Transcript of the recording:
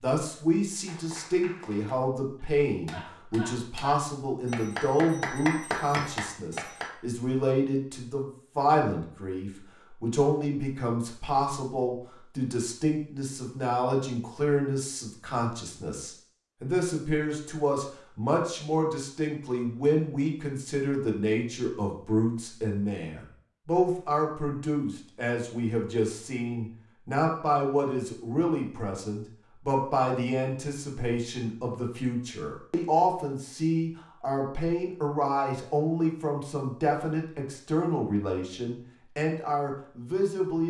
Thus we see distinctly how the pain which is possible in the dull brute consciousness is related to the violent grief, which only becomes possible through distinctness of knowledge and clearness of consciousness. And this appears to us much more distinctly when we consider the nature of brutes and man. Both are produced, as we have just seen, not by what is really present, but by the anticipation of the future. We often see our pain arise only from some definite external relation and are visibly